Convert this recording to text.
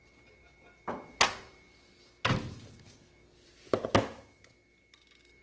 (no speech)